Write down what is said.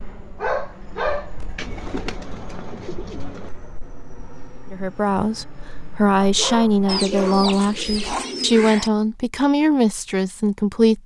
Her brows, her eyes shining under their long lashes. She went on, "Become your mistress and complete